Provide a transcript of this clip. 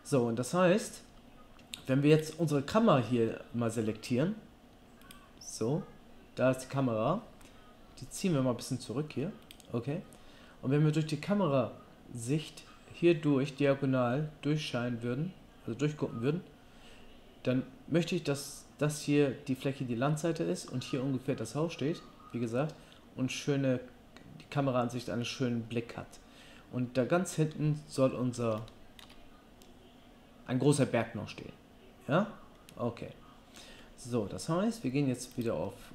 So, und das heißt, wenn wir jetzt unsere Kamera hier mal selektieren, so, da ist die Kamera, die ziehen wir mal ein bisschen zurück hier, okay, und wenn wir durch die Kamerasicht hier durch, diagonal durchscheinen würden, also durchgucken würden, dann möchte ich, dass das hier die Fläche die Landseite ist und hier ungefähr das Haus steht, wie gesagt, und die Kameraansicht einen schönen Blick hat. Und da ganz hinten soll ein großer Berg noch stehen. Ja? Okay. So, das heißt, wir gehen jetzt wieder auf